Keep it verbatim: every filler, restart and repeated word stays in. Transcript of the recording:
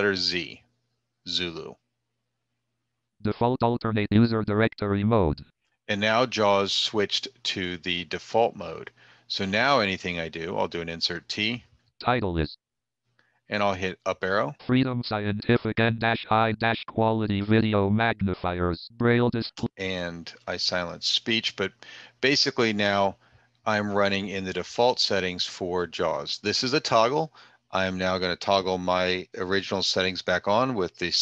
letter Z. Zulu. Default alternate user directory mode. And now JAWS switched to the default mode. So now anything I do, I'll do an insert T. Title is. And I'll hit up arrow. Freedom Scientific and dash high dash quality video magnifiers. Braille display. And I silence speech, but basically now I'm running in the default settings for JAWS. This is a toggle. I'm now going to toggle my original settings back on with the